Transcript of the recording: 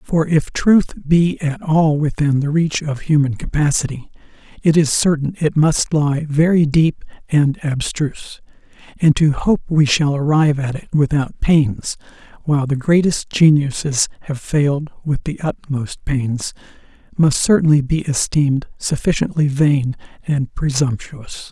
For if truth be at all within the reach of human capacity, it is certain it must lie very deep and abstruse, and to hope we shall arrive at it without pains, while the greatest geniuses have failed with the utmost pains, must certainly be esteemed sufficiently vain and presumptuous.